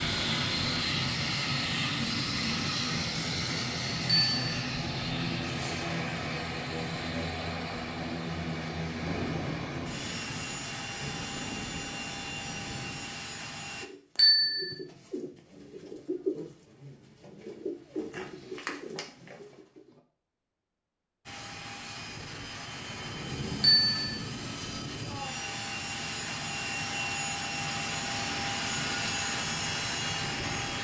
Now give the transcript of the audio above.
(no speech)